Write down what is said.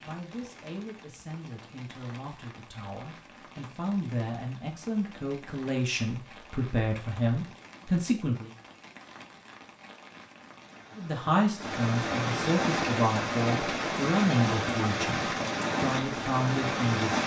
By this, Eirek ascended into a loft of the tower, and found there an excellent collation prepared for him. Consequently, the highest points of the circus of art world were unable to reach him, for I had founded in this